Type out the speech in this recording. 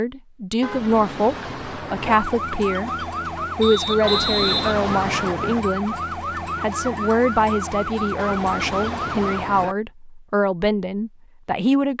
Duke of Norfolk, a Catholic peer, who is hereditary Earl Marshal of England, had sent word by his deputy Earl Marshal, Henry Howard, Earl Bindon, that he would